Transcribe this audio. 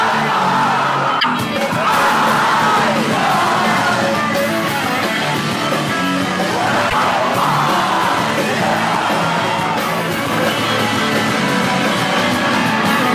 (no speech)